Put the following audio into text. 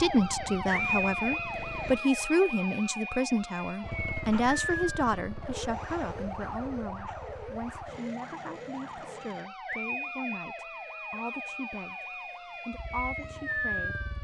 didn't do that, however, but he threw him into the prison tower. And as for his daughter, he shut her up in her own room, whence she never had leave to stir, day or night, all that she begged, and all that she prayed,